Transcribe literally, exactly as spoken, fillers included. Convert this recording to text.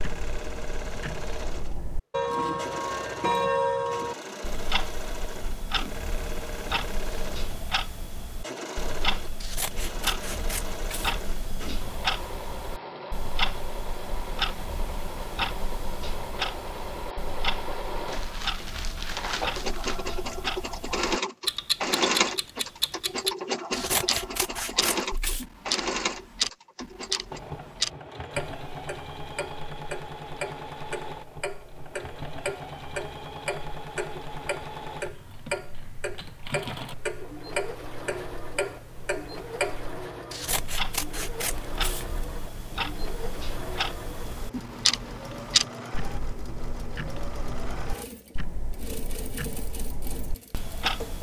(no speech)